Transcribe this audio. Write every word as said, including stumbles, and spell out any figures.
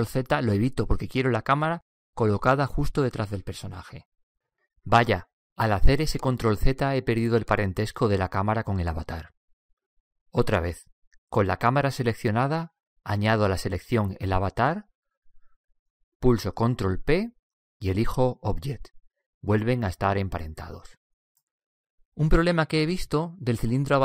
Z lo evito porque quiero la cámara colocada justo detrás del personaje. Vaya, al hacer ese control Z he perdido el parentesco de la cámara con el avatar. Otra vez, con la cámara seleccionada, añado a la selección el avatar, pulso control P y elijo Object. Vuelven a estar emparentados. Un problema que he visto del cilindro